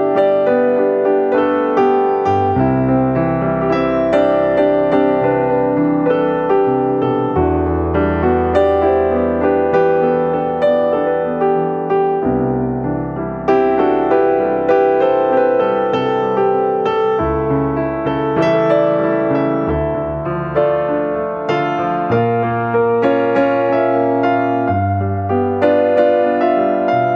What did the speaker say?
(no speech)